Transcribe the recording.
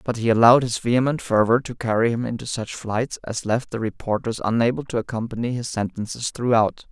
but he allowed his vehement fervor to carry him into such flights as left the reporters unable to accompany his sentences throughout.